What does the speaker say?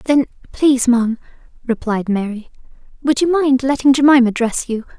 "Then please, Mum," replied Mary, "would you mind letting Jemima dress you,